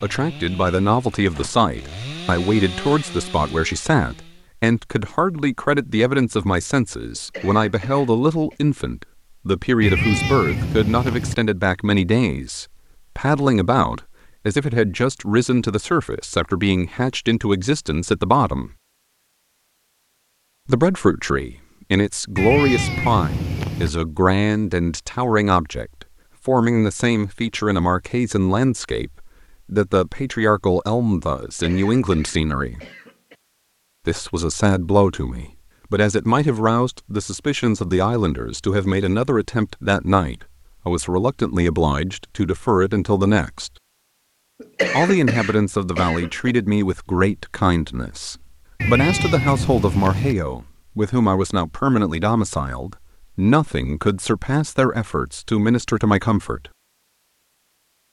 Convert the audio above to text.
Attracted by the novelty of the sight, I waded towards the spot where she sat, and could hardly credit the evidence of my senses when I beheld a little infant, the period of whose birth could not have extended back many days, paddling about as if it had just risen to the surface after being hatched into existence at the bottom. The breadfruit tree, in its glorious prime, is a grand and towering object, forming the same feature in a Marquesan landscape that the patriarchal elm does in New England scenery. This was a sad blow to me, but as it might have roused the suspicions of the islanders to have made another attempt that night, I was reluctantly obliged to defer it until the next. All the inhabitants of the valley treated me with great kindness, but as to the household of Marheyo, with whom I was now permanently domiciled, nothing could surpass their efforts to minister to my comfort.